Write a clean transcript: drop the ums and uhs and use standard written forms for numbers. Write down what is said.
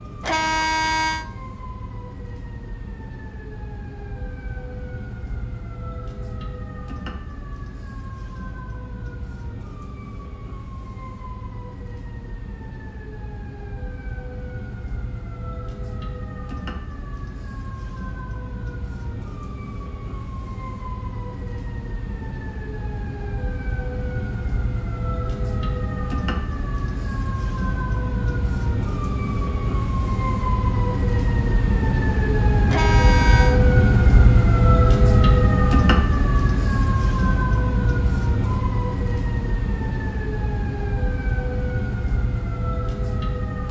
(no speech)